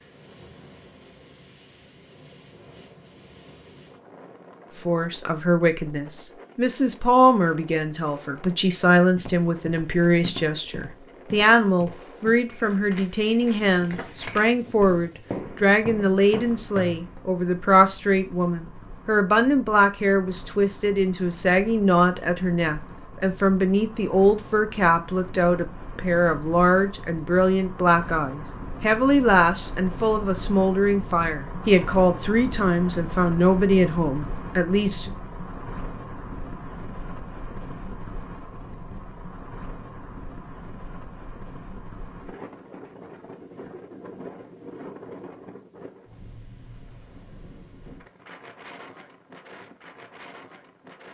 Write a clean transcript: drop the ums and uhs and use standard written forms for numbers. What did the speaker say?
force of her wickedness. "Mrs. Palmer," began Telford, but she silenced him with an imperious gesture. The animal, freed from her detaining hand, sprang forward, dragging the laden sleigh over the prostrate woman. Her abundant black hair was twisted into a sagging knot at her neck, and from beneath the old fur cap looked out a pair of large and brilliant black eyes, heavily lashed and full of a smouldering fire. He had called 3 times and found nobody at home. At least